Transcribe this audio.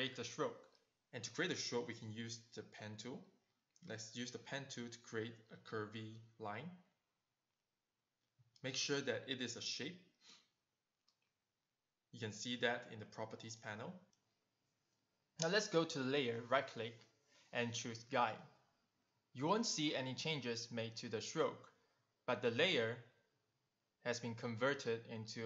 create a stroke. And to create a stroke, we can use the pen tool. Let's use the pen tool to create a curvy line. Make sure that it is a shape. You can see that in the properties panel. Now let's go to the layer, right click and choose guide. You won't see any changes made to the stroke, but the layer has been converted into